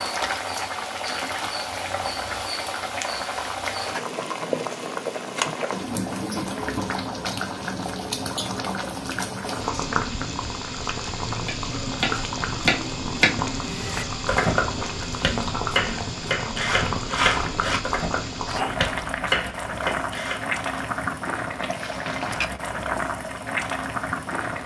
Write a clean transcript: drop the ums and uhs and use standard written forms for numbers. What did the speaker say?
(no speech)